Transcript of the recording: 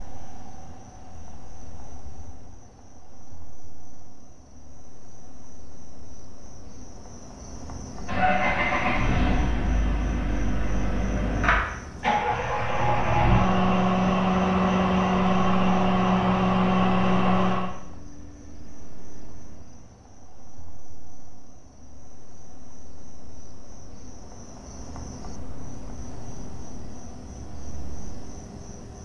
(no speech)